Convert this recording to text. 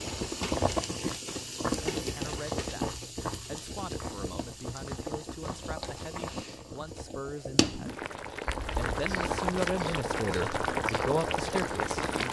Hannah read that, and squatted for a moment behind his heels to unstrap the heavy, blunt spurs in the pedestal. And then the senior administrator would go up the staircase and